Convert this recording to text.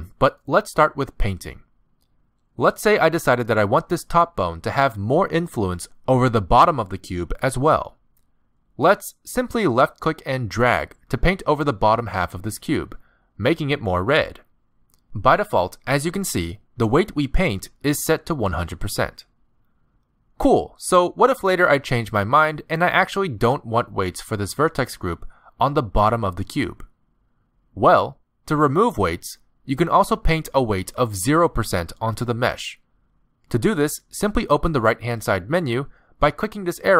but let's start with painting. Let's say I decided that I want this top bone to have more influence over the bottom of the cube as well. Let's simply left-click and drag to paint over the bottom half of this cube, making it more red. By default, as you can see, the weight we paint is set to 100%. Cool, so what if later I change my mind and I actually don't want weights for this vertex group on the bottom of the cube? Well, to remove weights, you can also paint a weight of 0% onto the mesh. To do this, simply open the right-hand side menu by clicking this arrow